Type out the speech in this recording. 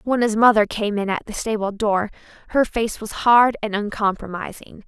When his mother came in at the stable door, her face was hard and uncompromising.